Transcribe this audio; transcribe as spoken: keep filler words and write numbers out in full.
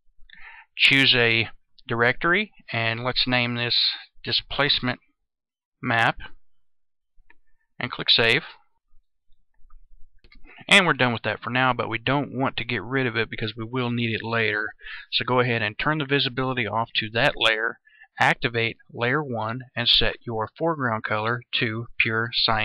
choose a directory, and let's name this displacement map, and click Save. And we're done with that for now, but we don't want to get rid of it because we will need it later. So go ahead and turn the visibility off to that layer, activate layer one, and set your foreground color to pure cyan.